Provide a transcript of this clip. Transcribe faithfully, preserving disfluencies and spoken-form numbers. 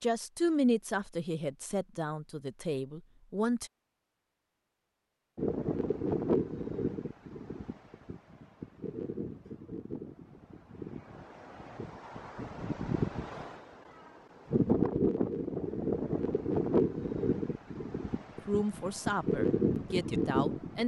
Just two minutes after he had sat down to the table, one t- room for supper, get it out, and